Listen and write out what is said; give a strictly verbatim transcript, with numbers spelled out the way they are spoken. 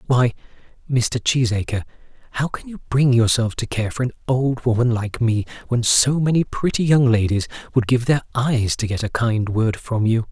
Why, Mister Cheesacre, how can you bring yourself to care for an old woman like me when so many pretty young ladies would give their eyes to get a kind word from you?